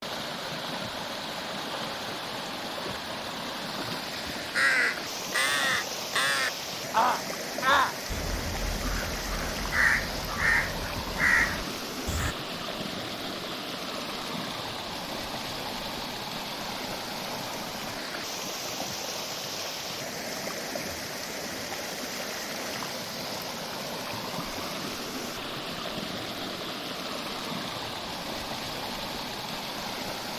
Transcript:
(no speech)